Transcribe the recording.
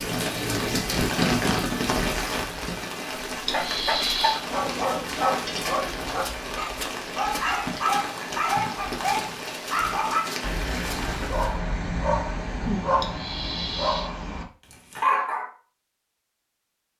(no speech)